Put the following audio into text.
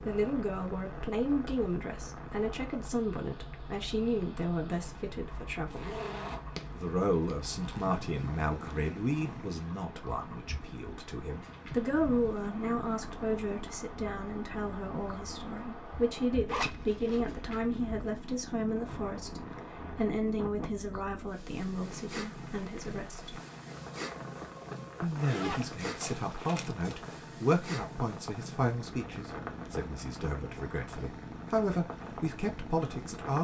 The little girl wore a plain gingham dress and a checkered sunbonnet, as she knew they were best fitted for travel. The rôle of St. Martin Malgré Lui was not one which appealed to him. The girl ruler now asked Ojo to sit down and tell her all his story, which he did, beginning at the time he had left his home in the forest and ending with his arrival at the Emerald City and his arrest. No, he's going to sit up half the night, working up points for his final speeches, said Mrs. Durmot regretfully. However, we've kept politics at arm's